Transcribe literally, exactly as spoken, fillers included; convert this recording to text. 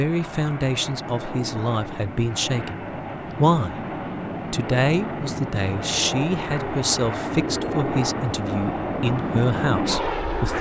The very foundations of his life had been shaken. Why? Today was the day she had herself fixed for his interview in her house with